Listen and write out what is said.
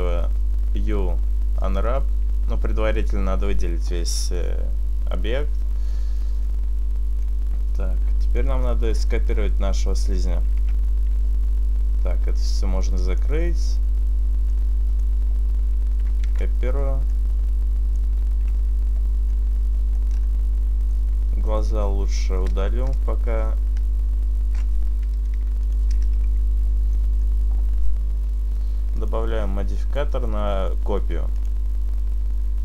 uUnwrap, но предварительно надо выделить весь объект. Так, теперь нам надо скопировать нашего слизня. Так, это все можно закрыть. Копирую. Глаза лучше удалю пока. Добавляем модификатор на копию.